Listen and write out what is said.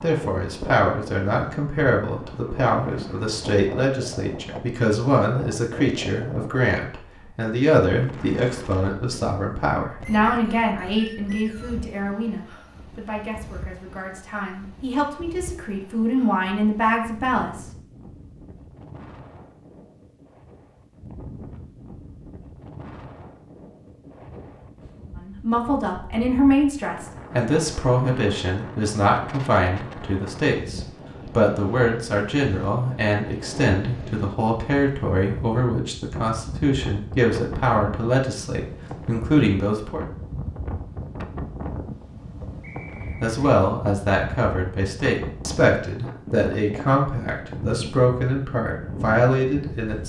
Therefore, its powers are not comparable to the powers of the state legislature, because one is a creature of grant, and the other the exponent of sovereign power. Now and again I ate and gave food to Arowhena, but by guesswork as regards time. He helped me to secrete food and wine in the bags of ballast. Muffled up and in her maid's dress. And this prohibition is not confined to the states, but the words are general and extend to the whole territory over which the Constitution gives it power to legislate, including those ports, as well as that covered by state. Expected that a compact thus broken in part, violated in its